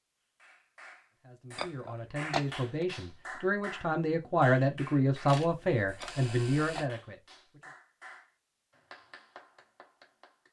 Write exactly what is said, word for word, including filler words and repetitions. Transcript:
has them here on a ten days probation, during which time they acquire that degree of savoir-faire and veneer of etiquette, which